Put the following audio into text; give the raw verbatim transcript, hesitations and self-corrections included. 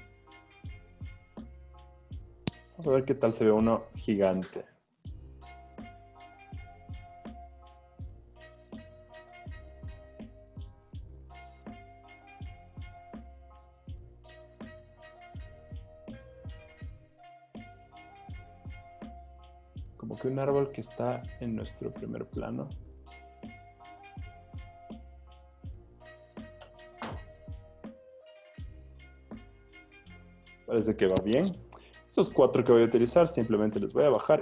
Vamos a ver qué tal se ve uno gigante. Como que un árbol que está en nuestro primer plano. Parece que va bien. Estos cuatro que voy a utilizar simplemente les voy a bajar